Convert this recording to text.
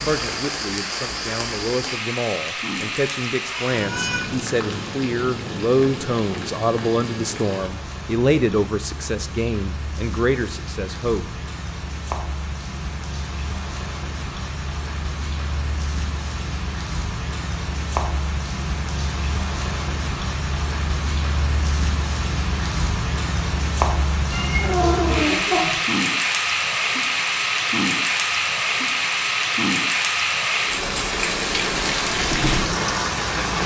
Sergeant Whitley had sunk down the lowest of them all, and catching Dick's glance, he said in clear, low tones audible under the storm, elated over success gained and greater success hoped,